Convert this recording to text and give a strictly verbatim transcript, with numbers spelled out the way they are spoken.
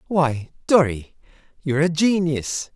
Why, Dory, you're a genius.